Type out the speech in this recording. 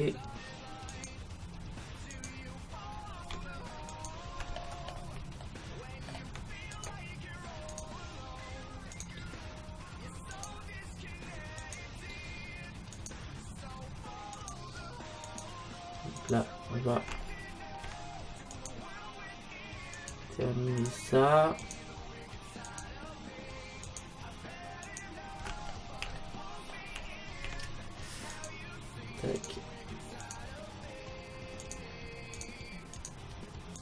Là, on va terminer ça. Tac.